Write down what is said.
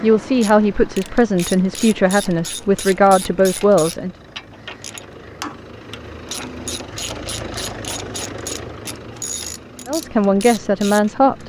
You will see how he puts his present and his future happiness with regard to both worlds and... What else can one guess at a man's heart?